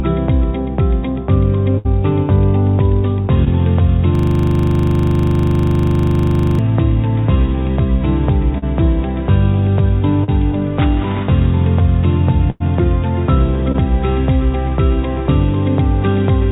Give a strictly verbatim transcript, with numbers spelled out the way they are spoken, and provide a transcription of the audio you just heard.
(no speech)